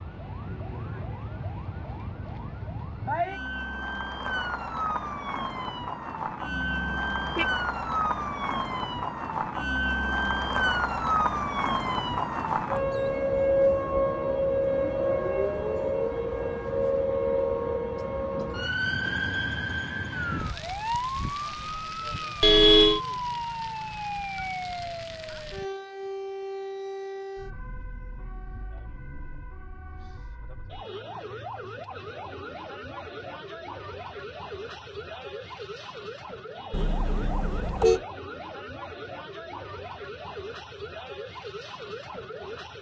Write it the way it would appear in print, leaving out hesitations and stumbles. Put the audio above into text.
(no speech)